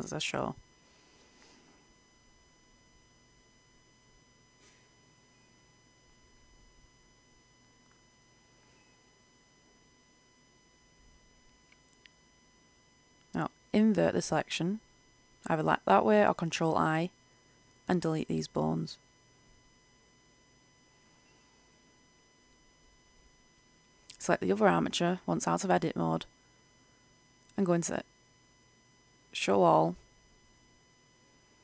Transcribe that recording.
за що. Now, invert the selection, either like that way or Control I, and delete these bones. Select the other armature once out of edit mode and go into Show All,